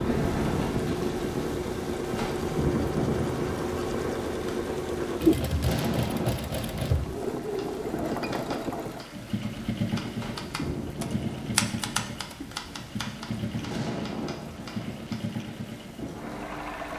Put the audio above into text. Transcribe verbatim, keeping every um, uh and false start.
(no speech)